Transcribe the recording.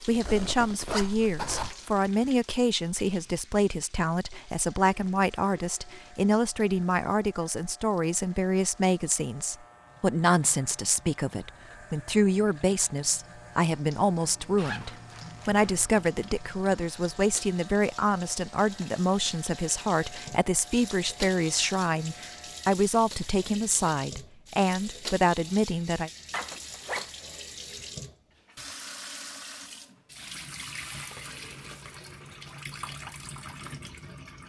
We have been chums for years, for on many occasions he has displayed his talent as a black and white artist in illustrating my articles and stories in various magazines. What nonsense to speak of it, when through your baseness I have been almost ruined. When I discovered that Dick Carruthers was wasting the very honest and ardent emotions of his heart at this feverish fairy's shrine, I resolved to take him aside, and, without admitting that I...